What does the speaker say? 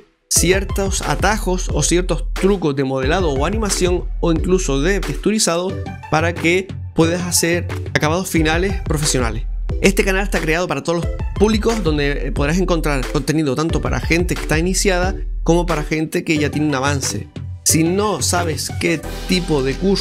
ciertos atajos o ciertos trucos de modelado o animación o incluso de texturizado para que puedas hacer acabados finales profesionales. Este canal está creado para todos los públicos, donde podrás encontrar contenido tanto para gente que está iniciada como para gente que ya tiene un avance. Si no sabes qué tipo de curso